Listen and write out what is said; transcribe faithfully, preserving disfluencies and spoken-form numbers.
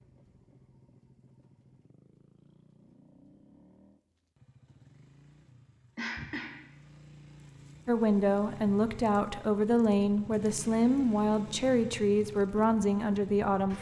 her window and looked out over the lane where the slim, wild cherry trees were bronzing under the autumn